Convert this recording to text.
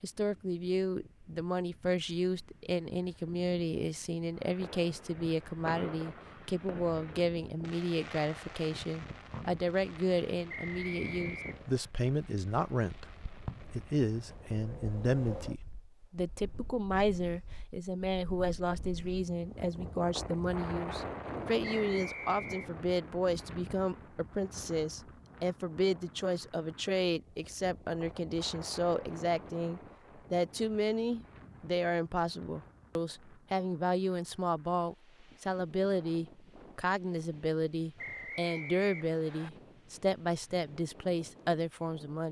historically viewed, the money first used in any community is seen in every case to be a commodity capable of giving immediate gratification, a direct good in immediate use. This payment is not rent. It is an indemnity. The typical miser is a man who has lost his reason as regards the money use. Trade unions often forbid boys to become apprentices and forbid the choice of a trade except under conditions so exacting that to many, they are impossible. Having value in small bulk, salability, cognizability, and durability, step by step displace other forms of money.